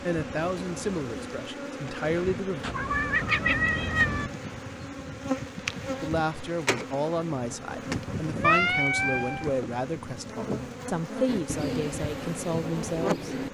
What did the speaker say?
and 1,000 similar expressions, entirely the reverse. The laughter was all on my side, and the fine counselor went away rather crestfallen. Some thieves, I dare say, consoled themselves.